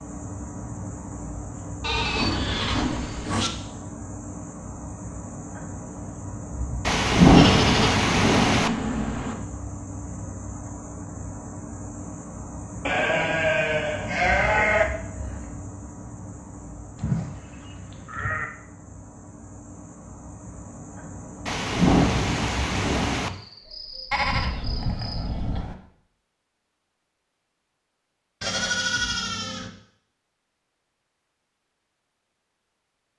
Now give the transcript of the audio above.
(no speech)